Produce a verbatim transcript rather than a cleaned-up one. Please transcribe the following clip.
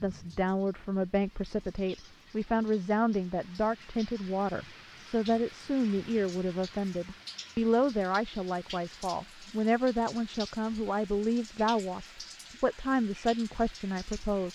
Thus downward from a bank precipitate, we found resounding that dark-tinted water, so that it soon the ear would have offended. Below there I shall likewise fall, whenever that one shall come who I believe thou wast. What time the sudden question I propose,